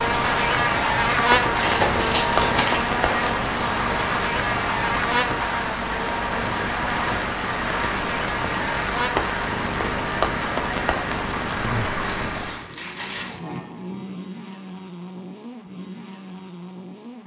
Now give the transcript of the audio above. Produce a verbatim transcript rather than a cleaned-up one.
(no speech)